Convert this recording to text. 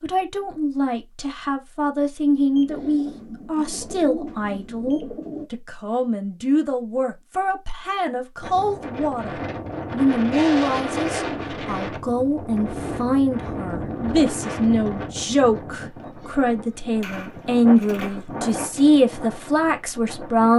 But I don't like to have Father thinking that we are still idle. To come and do the work for a pan of cold water. When the moon rises, I'll go and find her. This is no joke, cried the tailor angrily. To see if the flax were sprung,